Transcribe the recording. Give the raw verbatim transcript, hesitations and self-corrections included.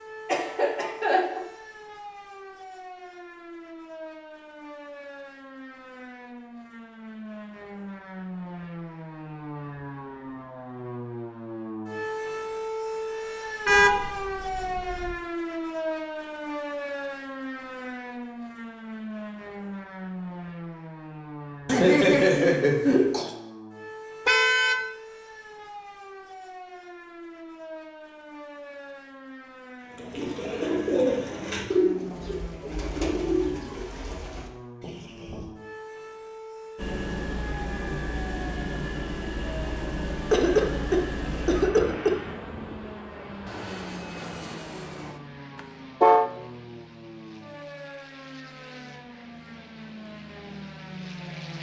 (no speech)